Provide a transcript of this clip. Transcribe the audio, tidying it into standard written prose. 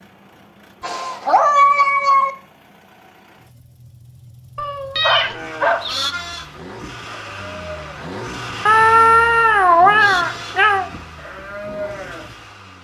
(no speech)